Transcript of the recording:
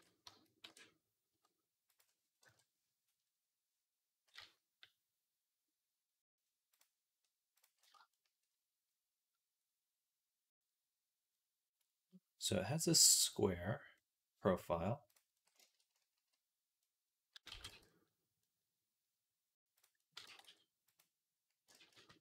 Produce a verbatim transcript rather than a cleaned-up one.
So it has a square profile.